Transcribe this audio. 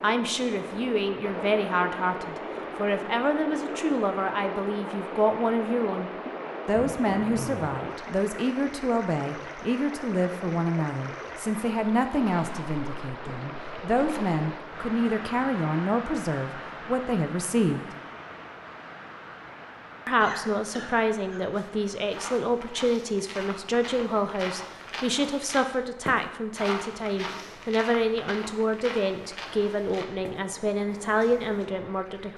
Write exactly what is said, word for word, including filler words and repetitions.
I'm sure if you ain't, you're very hard-hearted, for if ever there was a true lover, I believe you've got one of your own. Those men who survived, those eager to obey, eager to live for one another, since they had nothing else to vindicate them, those men could neither carry on nor preserve what they had received. Perhaps not surprising that with these excellent opportunities for misjudging Hull House, we should have suffered attack from time to time, whenever any untoward event gave an opening, as when an Italian immigrant murdered a